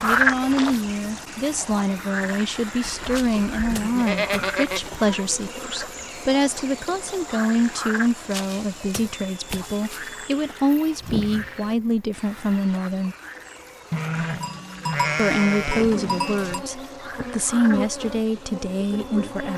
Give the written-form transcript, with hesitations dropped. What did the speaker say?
Later on in the year, this line of railway should be stirring and alive with rich pleasure seekers. But as to the constant going to and fro of busy tradespeople, it would always be widely different from the northern and repose of the words, the same yesterday, today, and forever.